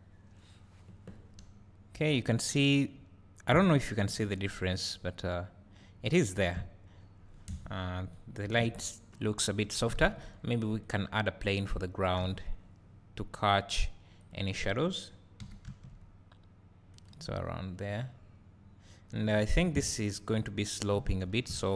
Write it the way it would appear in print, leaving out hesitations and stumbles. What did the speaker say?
Okay, you can see, I don't know if you can see the difference, but it is there. The light looks a bit softer. Maybe we can add a plane for the ground to catch any shadows. So around there. And I think this is going to be sloping a bit, so